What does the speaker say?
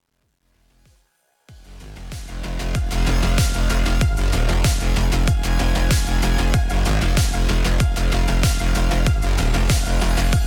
(no speech)